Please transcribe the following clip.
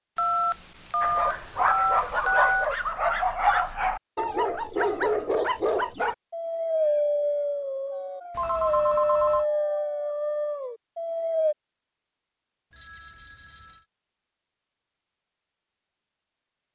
(no speech)